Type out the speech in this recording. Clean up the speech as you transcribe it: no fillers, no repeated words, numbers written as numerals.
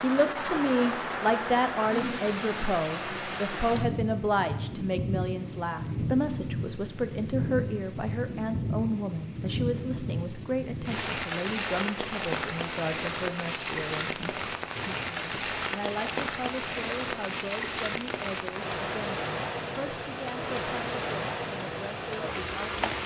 He looked to me like that artist Edgar Poe, if Poe had been obliged to make millions laugh. The message was whispered into her ear by her aunt's own woman, as she was listening with great attention to Lady Drummond's troubles in regard to her nursery arrangements. And I like to tell the story of how George W. Eldridge, the grandson, first began to attack the books in the directory of the Art